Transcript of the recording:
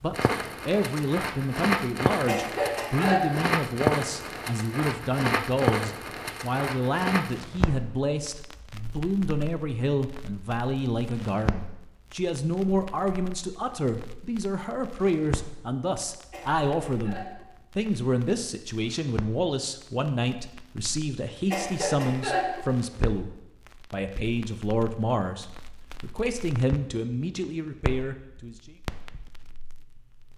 But every lift in the country at large breathed the name of Wallace as he would have done at Gauld's, while the land that he had blessed bloomed on every hill and valley like a garden. She has no more arguments to utter. These are her prayers, and thus I offer them. Things were in this situation when Wallace, one night, received a hasty summons from his pillow by a page of Lord Mar's, requesting him to immediately repair to his chamber.